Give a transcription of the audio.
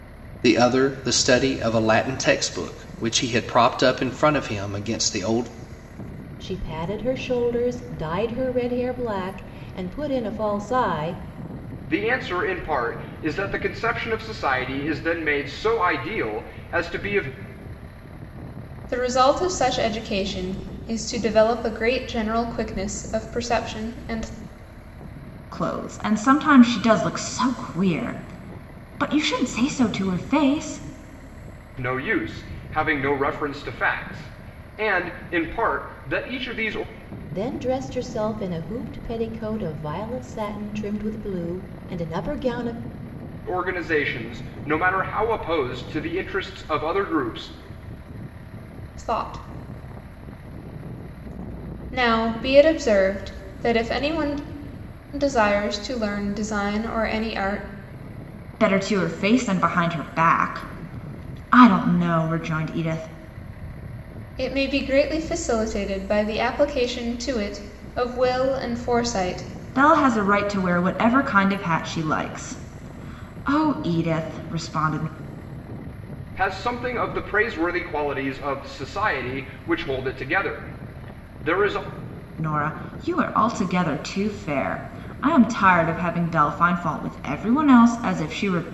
the other the study of a Latin textbook, which he had propped up in front of him against the old. She patted her shoulders, dyed her red hair black, and put in a false eye. The answer, in part, is that the conception of society is then made so ideal as to be of... The result of such education is to develop a great general quickness of perception and clothes, and sometimes she does look so queer. But you shouldn't say so to her face. No use, having no reference to facts. And, in part, that each of these... Then dressed herself in a hooped petticoat of violet satin trimmed with blue, and an upper gown of... Organizations, no matter how opposed to the interests of other groups... Thought. Now, be it observed, that if anyone desires to learn design or any art... Better to her face than behind her back. I don't know, rejoined Edith. It may be greatly facilitated by the application to it of will and foresight. Belle has a right to wear whatever kind of hat she likes. Oh, Edith, responded... has something of the praiseworthy qualities of society which hold it together. There is a... Nora, you are altogether too fair. I am tired of having Belle find fault with everyone else as if she were